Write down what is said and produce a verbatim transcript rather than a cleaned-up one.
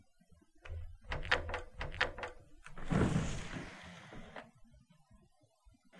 (no speech)